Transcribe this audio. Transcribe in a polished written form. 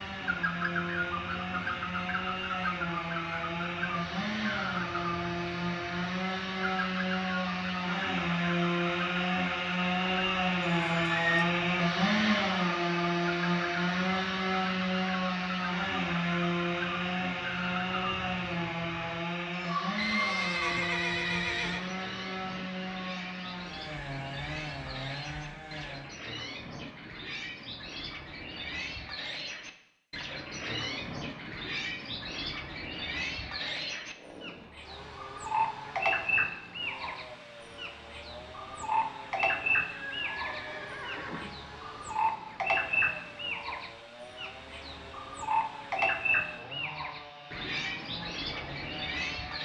(no speech)